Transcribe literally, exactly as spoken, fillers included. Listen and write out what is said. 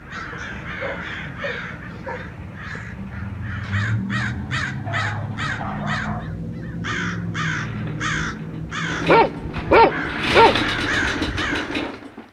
(no speech)